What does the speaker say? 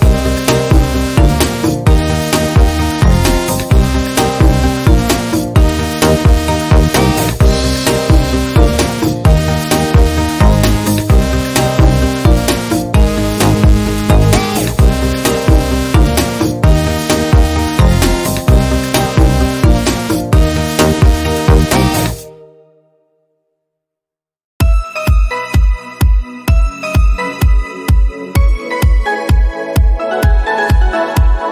(no speech)